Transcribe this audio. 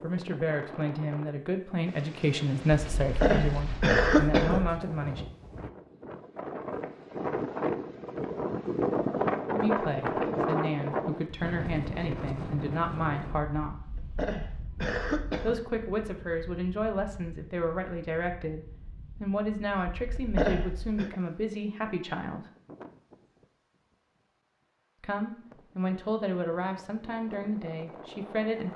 For Mr. Bear explained to him that a good plain education is necessary for everyone, and that no amount of money should "Let me play," said Nan, who could turn her hand to anything and did not mind hard knocks. Those quick wits of hers would enjoy lessons if they were rightly directed, and what is now a tricksy midget would soon become a busy, happy child. Come, and when told that it would arrive sometime during the day, she fretted and